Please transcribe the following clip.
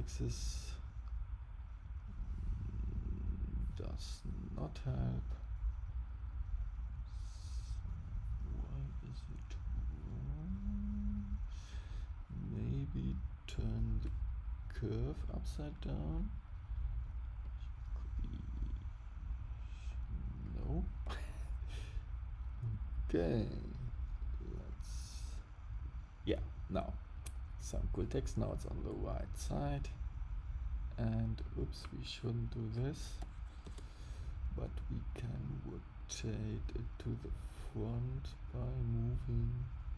This does not help. Why is it wrong? Maybe turn the curve upside down. No. Okay. Yeah, now some cool text. Now it's on the right side. And oops, we shouldn't do this, but we can rotate it to the front by moving